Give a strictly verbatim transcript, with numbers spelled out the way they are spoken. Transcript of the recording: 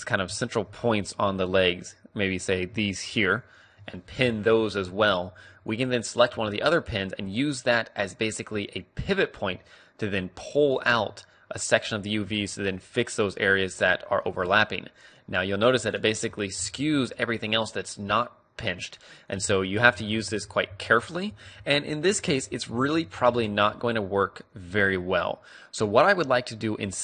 kind of central points on the legs, maybe say these here, and pin those as well, we can then select one of the other pins and use that as basically a pivot point to then pull out a section of the U Vs to then fix those areas that are overlapping. Now you'll notice that it basically skews everything else that's not pinched, and so you have to use this quite carefully, and in this case it's really probably not going to work very well. So what I would like to do instead